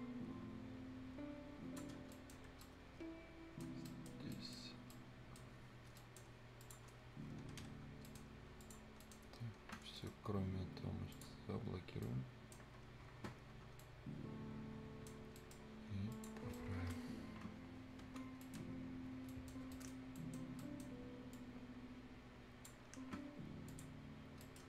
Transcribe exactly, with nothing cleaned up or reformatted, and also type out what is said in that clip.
Здесь. Так, все, кроме этого мы сейчас заблокируем. И поправим.